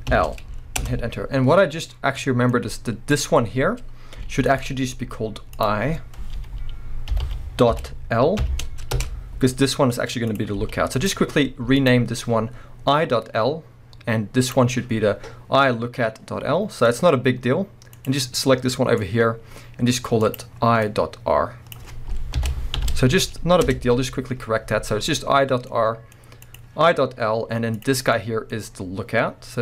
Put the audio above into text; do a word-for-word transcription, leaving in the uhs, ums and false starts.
L and hit enter. And what I just actually remembered is that this one here should actually just be called I dot L, because this one is actually going to be the lookout. So just quickly rename this one I dot L, and this one should be the I lookout dot L. So that's not a big deal. And just select this one over here and just call it I dot R. So just not a big deal, just quickly correct that. So it's just I dot R, I dot L, and then this guy here is the lookout. So